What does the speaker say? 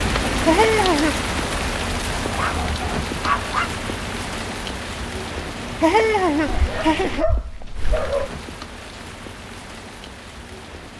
(no speech)